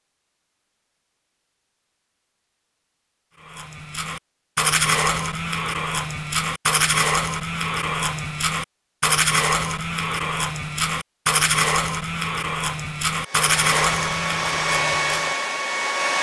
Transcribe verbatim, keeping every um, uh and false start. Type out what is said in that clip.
(no speech)